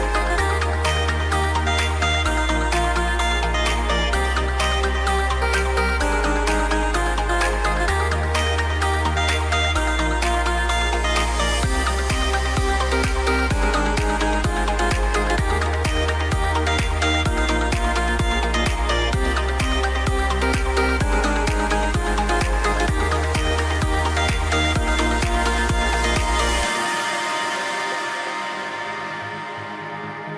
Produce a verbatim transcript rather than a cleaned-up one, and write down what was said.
(no speech)